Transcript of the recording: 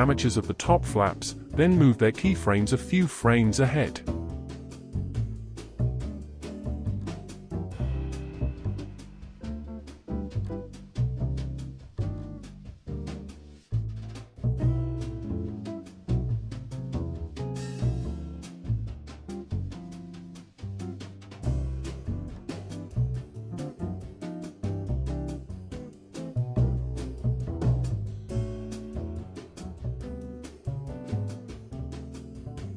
diameters of the top flaps, then move their keyframes a few frames ahead.